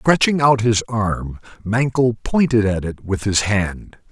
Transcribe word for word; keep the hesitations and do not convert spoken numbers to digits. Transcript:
Stretching out his arm, Mankell pointed at it with his hand.